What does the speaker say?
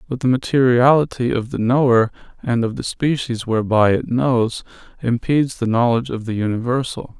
But the materiality of the knower and of the species whereby it knows impedes the knowledge of the universal.